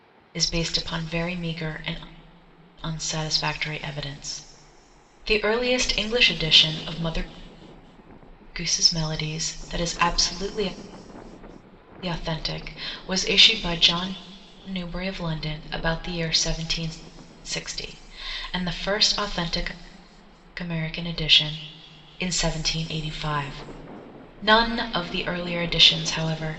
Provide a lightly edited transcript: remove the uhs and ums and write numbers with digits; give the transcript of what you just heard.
is based upon very meager and unsatisfactory evidence. The earliest English edition of Mother Goose's Melodies that is absolutely authentic was issued by John Newbery of London about the year 1760, and the first authentic American edition in 1785. None of the earlier editions, however,